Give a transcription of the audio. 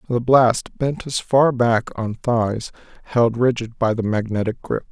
The blast, bent as far back on thighs, held rigid by the magnetic grip.